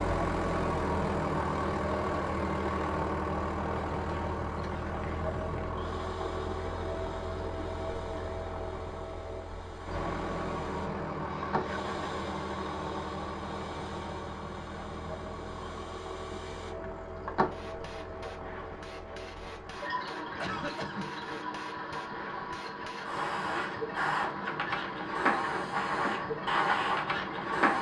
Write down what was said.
(no speech)